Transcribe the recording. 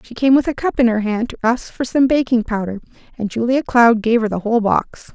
She came with a cup in her hand to ask for some baking powder, and Julia Cloud gave her the whole box.